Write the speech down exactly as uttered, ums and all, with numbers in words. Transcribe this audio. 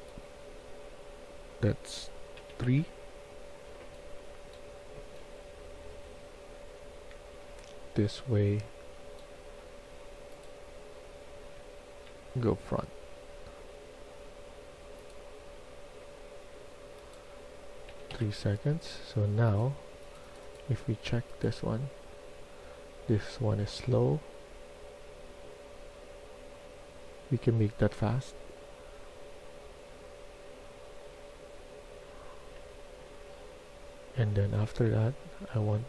That's three. This way. Go front. Three seconds. So now, if we check this one, this one is slow. We can make that fast. And then after that, I want